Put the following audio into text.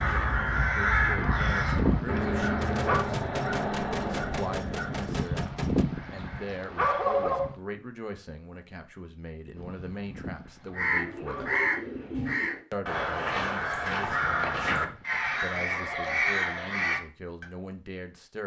Groups of sheepfolds supplied the peninsula, and there was always great rejoicing when a capture was made in one of the many traps that were laid for them. Started by a tremendous commotion on board ship, but as this was before the man-eaters were killed, no one dared stir